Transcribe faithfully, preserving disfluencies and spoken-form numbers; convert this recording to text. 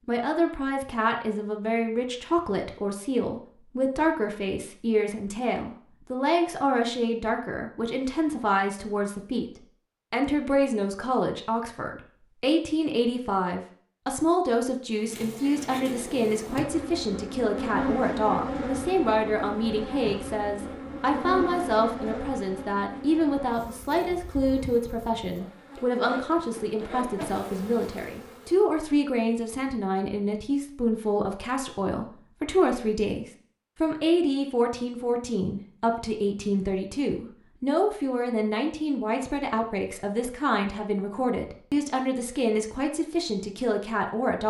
My other prize cat is of a very rich chocolate or seal, with darker face, ears, and tail. The legs are a shade darker, which intensifies towards the feet. Entered Brasenose College, Oxford. eighteen eighty-five. A small dose of juice infused under the skin is quite sufficient to kill a cat or a dog. The same writer on meeting Haig says, I found myself in a presence that, even without the slightest clue to its profession, would have unconsciously impressed itself as military. Two or three grains of santonine in a teaspoonful of castor oil for two or three days. From A D fourteen fourteen up to eighteen thirty-two, no fewer than nineteen widespread outbreaks of this kind have been recorded. Used under the skin is quite sufficient to kill a cat or a dog.